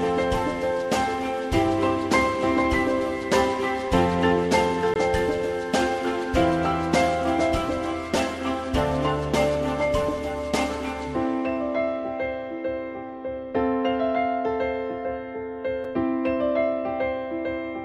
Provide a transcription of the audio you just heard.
(no speech)